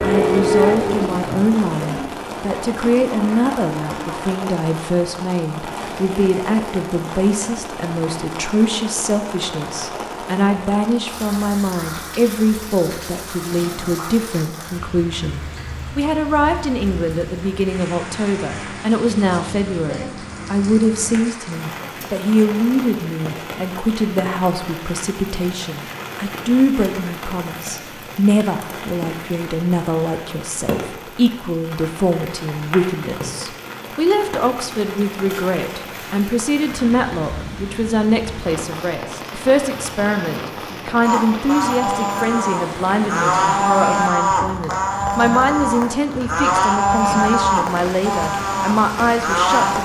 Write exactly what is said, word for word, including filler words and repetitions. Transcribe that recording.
I had resolved in my own mind that to create another like the fiend I had first made would be an act of the basest and most atrocious selfishness, and I banished from my mind every thought that could lead to a different conclusion. We had arrived in England at the beginning of October, and it was now February. I would have seized him, but he eluded me and quitted the house with precipitation. I do break my promise. Never will I create another like yourself, equal in deformity and wickedness. We left Oxford with regret and proceeded to Matlock, which was our next place of rest. The first experiment, a kind of enthusiastic frenzy had blinded me to the horror of my employment. My mind was intently fixed on the consummation of my labour, and my eyes were shut to